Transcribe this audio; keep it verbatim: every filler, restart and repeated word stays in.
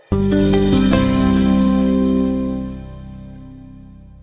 (no speech)